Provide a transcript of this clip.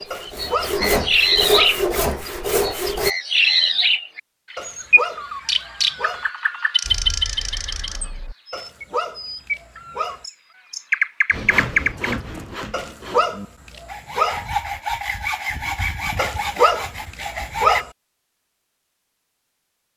(no speech)